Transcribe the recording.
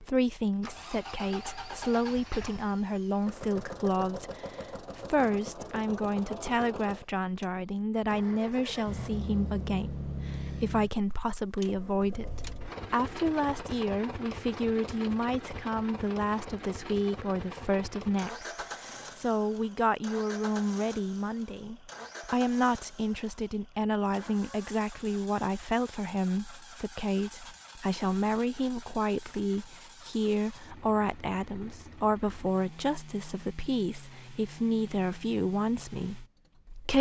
"Three things," said Kate, slowly putting on her long silk gloves. "First, I'm going to telegraph John Jardine that I never shall see him again, if I can possibly avoid it. After last year we figured you might come the last of this week or the first of next, so we got your room ready Monday. I am not interested in analyzing exactly what I felt for him," said Kate. "I shall marry him quietly, here or at Adam's, or before a justice of the peace, if neither of you wants me."